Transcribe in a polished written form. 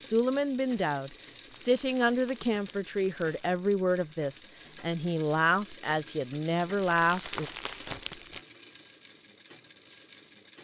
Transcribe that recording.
Suleiman bin Daud, sitting under the camphor tree, heard every word of this, and he laughed as he had never laughed